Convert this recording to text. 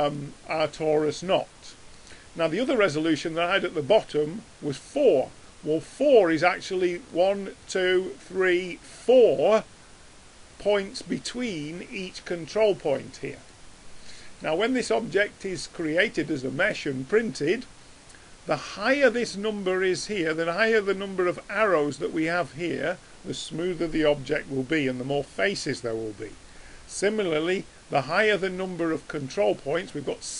our torus knot. Now the other resolution that I had at the bottom was 4. Well, 4 is actually 1, 2, 3, 4 points between each control point here. Now when this object is created as a mesh and printed, the higher this number is here, the higher the number of arrows that we have here, the smoother the object will be and the more faces there will be. Similarly, the higher the number of control points, we've got